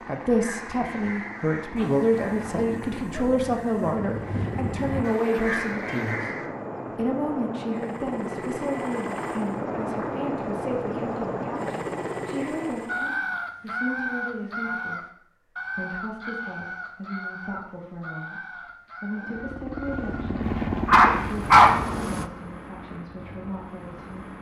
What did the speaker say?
At this, Tiffany, hurt, bewildered, and excited, could control herself no longer, and turning away burst into tears. In a moment, she heard Dennis whistling in, and as her aunt was safely kept on the couch, she heard her who seemed to never listen to her. Then tossed his head as he was thoughtful for a moment, and he took a step in the direction of the reflections which were not very soon.